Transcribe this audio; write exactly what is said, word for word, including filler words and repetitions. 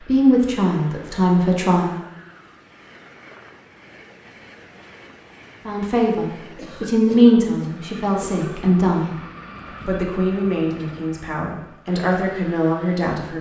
Being with child at the time of her trial. Found favour, but in the meantime she fell sick and died. But the Queen remained in the King's power, and Arthur could no longer doubt of her